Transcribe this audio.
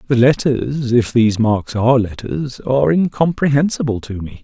The letters, if these marks are letters, are incomprehensible to me.